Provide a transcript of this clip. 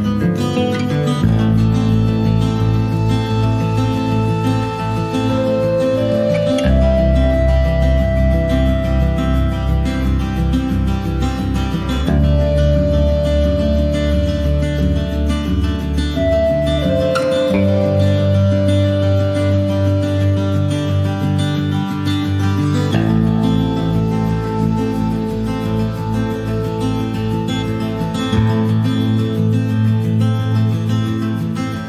(no speech)